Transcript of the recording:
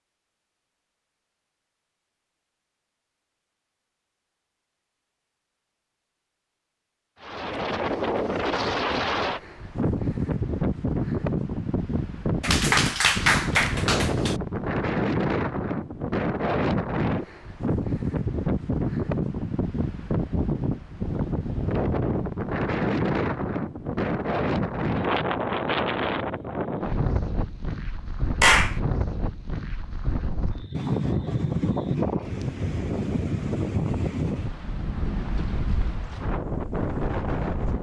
(no speech)